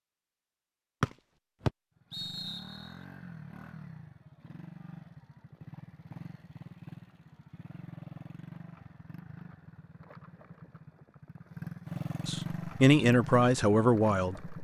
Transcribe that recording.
Any enterprise, however wild,